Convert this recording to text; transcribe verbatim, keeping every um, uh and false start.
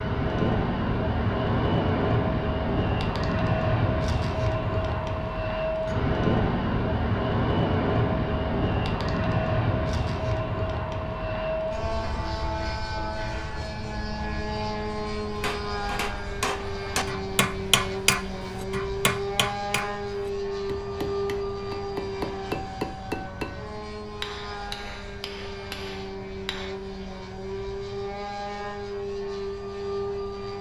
(no speech)